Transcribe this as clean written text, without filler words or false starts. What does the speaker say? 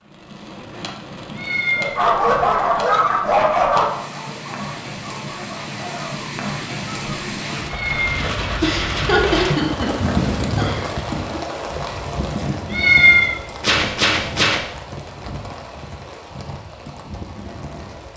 (no speech)